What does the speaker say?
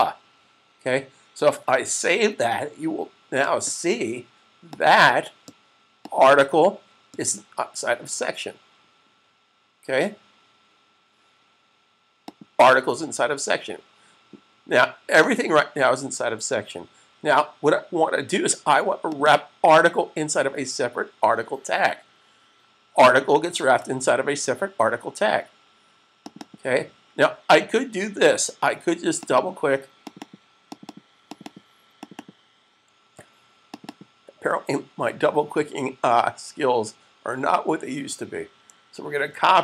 Okay, so if I save that, you will now see that article is outside of section. Okay, articles inside of section. Now everything right now is inside of section. Now what I want to do is I want to wrap article inside of a separate article tag. Article gets wrapped inside of a separate article tag. Okay, now I could do this. I could just double click. Apparently my double clicking skills are not what they used to be. So we're going to copy